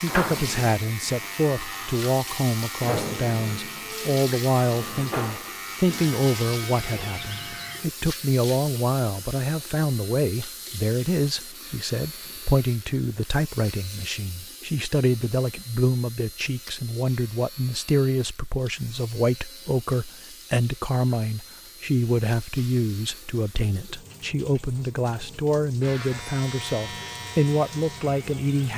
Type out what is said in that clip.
He took up his hat and set forth to walk home across the downs, all the while thinking over what had happened. "It took me a long while, but I have found the way. There it is," he said, pointing to the typewriting machine. She studied the delicate bloom of their cheeks and wondered what mysterious proportions of white, ochre, and carmine she would have to use to obtain it. She opened the glass door, and Mildred found herself in what looked like an eating